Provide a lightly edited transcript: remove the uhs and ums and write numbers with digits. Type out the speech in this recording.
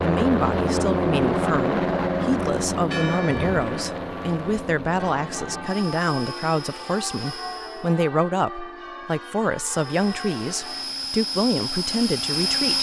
the main body still remaining firm, heedless of the Norman arrows, and with their battle axes cutting down the crowds of horsemen when they rode up, like forests of young trees, Duke William pretended to retreat.